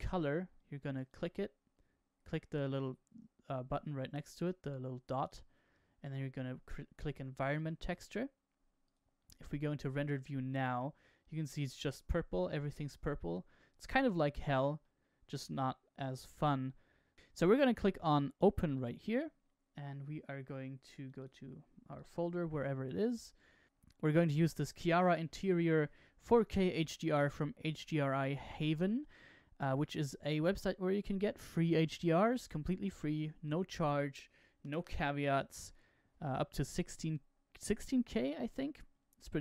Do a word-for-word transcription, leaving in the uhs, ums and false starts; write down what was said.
color, you're going to click it, click the little uh, button right next to it, the little dot, and then you're going to click environment texture. If we go into rendered view now, you can see it's just purple, everything's purple. It's kind of like hell, just not as fun. So we're going to click on open right here, and we are going to go to our folder, wherever it is. We're going to use this Kiara Interior four K H D R from H D R I Haven, uh, which is a website where you can get free H D Rs, completely free, no charge, no caveats, uh, up to sixteen K, I think.